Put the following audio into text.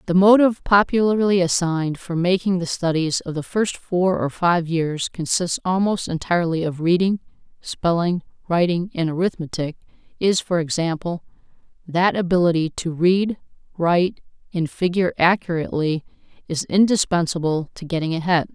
The motive popularly assigned for making the studies of the first 4 or 5 years consists almost entirely of reading, spelling, writing, and arithmetic is, for example, that ability to read, write, and figure accurately is indispensable to getting ahead.